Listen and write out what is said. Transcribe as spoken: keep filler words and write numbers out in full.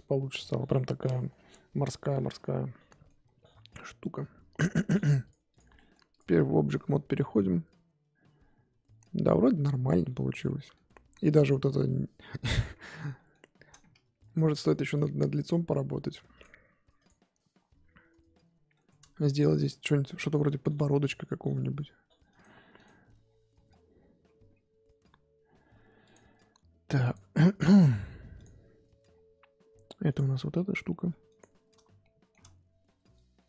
получится. Вот прям такая морская-морская штука. Теперь в Object Mode переходим. Да, вроде нормально получилось. И даже вот это... Может, стоит еще над, над лицом поработать. Сделать здесь что-нибудь, что-то вроде подбородочка какого-нибудь. Так. Это у нас вот эта штука.